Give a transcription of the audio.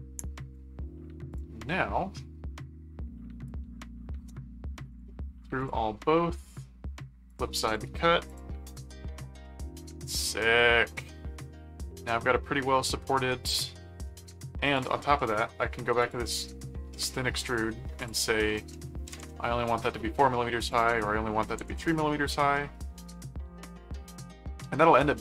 Now, through all both, flip side to cut. Sick. Now I've got a pretty well supported, and on top of that, I can go back to this thin extrude and say, I only want that to be 4 millimeters high, or I only want that to be 3 millimeters high. And that'll end up